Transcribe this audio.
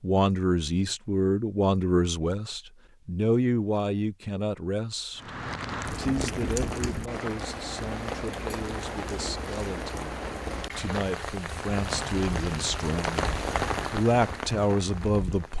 Wanderers eastward, wanderers west, know you why you cannot rest? 'Tis that every mother's son travails with a skeleton, tonight from France to England strung. Black towers above the